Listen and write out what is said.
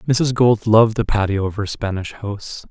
Mrs. Gold loved the patio of her Spanish house.